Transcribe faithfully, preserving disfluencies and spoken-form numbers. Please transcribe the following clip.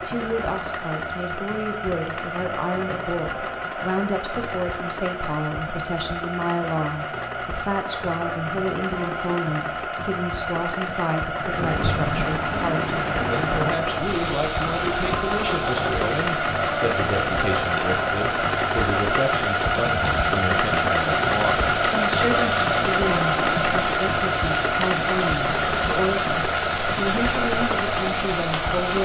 Two old ox carts, made wholly of wood, without iron or bolt, wound up to the fort from Saint Paul in processions a mile long, with fat squaws and little Indian foals sitting squat inside the crib-like structure at the heart. "Then perhaps you would like to undertake the mission, Mister Owen," said the deputation briskly, for the reflections left unintentionally long. From certain ruins of Fort Duplessis, California, to Oregon, to the hinterlands of the country where Napoleon